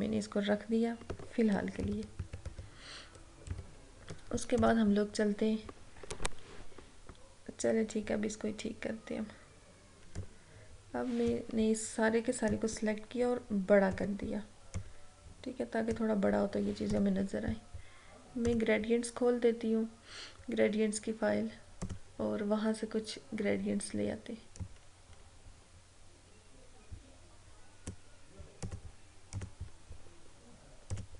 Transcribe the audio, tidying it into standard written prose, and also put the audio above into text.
मैंने इसको रख दिया फ़िलहाल के लिए। उसके बाद हम लोग चले ठीक है, अब इसको ही ठीक करते हैं। अब मैंने इस सारे के सारे को सिलेक्ट किया और बड़ा कर दिया, ठीक है, ताकि थोड़ा बड़ा हो तो ये चीज़ें हमें नज़र आए। मैं ग्रेडियंट्स खोल देती हूँ, ग्रेडियंट्स की फ़ाइल, और वहाँ से कुछ ग्रेडियंट्स ले आते।